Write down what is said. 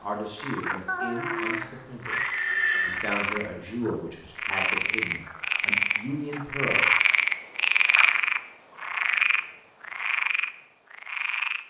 Ardashir went in unto the princess, and found her a jewel which had been hidden, an union pearl.